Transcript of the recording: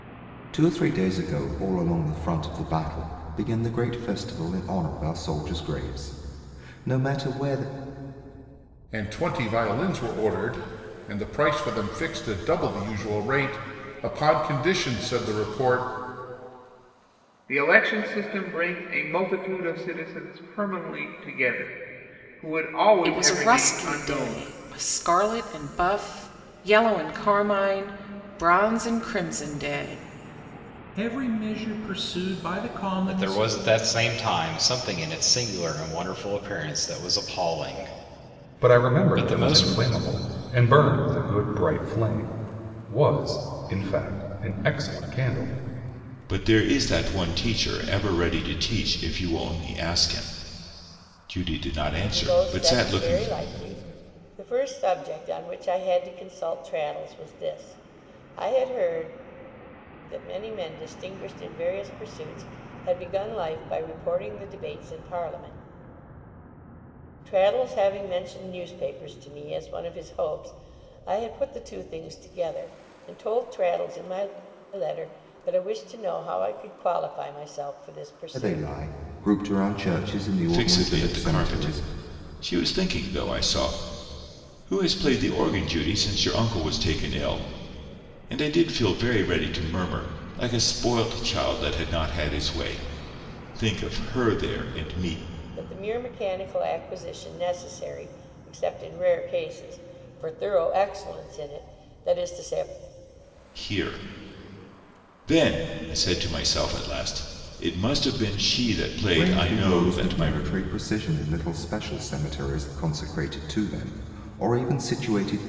2 or 3 days ago, all along the front of the battle, began the great festival in honor of our soldiers' graves. No matter where And 20 violins were ordered, and the price for them fixed at double the usual rate, upon condition, said the report. The election system brings a multitude of citizens permanently together, who would always have remained unknown. It was a rustly day, a scarlet and buff, yellow and carmine, bronze and crimson day. Every measure pursued by the commons. But there was at that same time something in its singular and wonderful appearance that was appalling. But I remember that the most inflammable, and burned with a good bright flame, was, in fact, an excellent candle. But there is that one teacher ever ready to teach if you will only ask him. Judy did not answer, but sat looking. Very likely. The first subject on which I had to consult Traddles was this. I had heard that many men distinguished in various pursuits had begun life by reporting the debates in Parliament. Traddles having mentioned newspapers to me as one of his hopes, I had put the two things together, and told Traddles in my letter that I wished to know how I could qualify myself for this pursuit. There they lie, grouped around churches in the ordinary fixedly at the carpet. She was thinking, though, I saw. Who has played the organ, Judy, since your uncle was taken ill? And I did feel very ready to murmur, like a spoilt child that had not had his way. Think of her there and me. But the mere mechanical acquisition necessary, except in rare cases, for thorough excellence in it, that is to say, here. Then, I said to myself at last, it must have been she that played I Know That My Precision in little special cemeteries consecrated to them, or even situated